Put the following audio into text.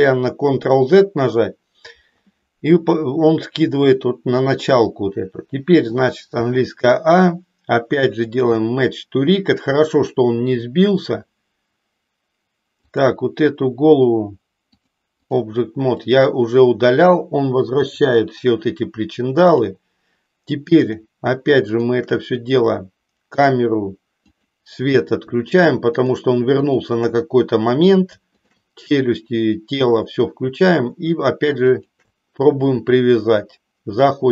постоянно Ctrl-Z нажать. И он скидывает вот на началку вот это. Теперь, значит, английское А. Опять же делаем Match to Record. Хорошо, что он не сбился. Так, вот эту голову Object Mode я уже удалял. Он возвращает все вот эти причиндалы. Теперь, опять же, мы это все дело, камеру, свет отключаем, потому что он вернулся на какой-то момент. Челюсти, тело, все включаем. И опять же пробуем привязать. Заходим.